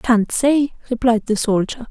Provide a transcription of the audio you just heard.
"Can't say," replied the soldier.